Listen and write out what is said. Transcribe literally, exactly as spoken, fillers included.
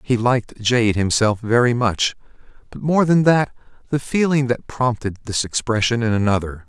He liked Jade himself very much, but more than that, the feeling that prompted this expression in another